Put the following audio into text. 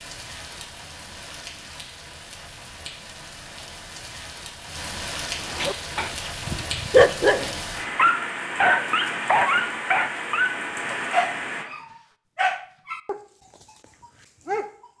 (no speech)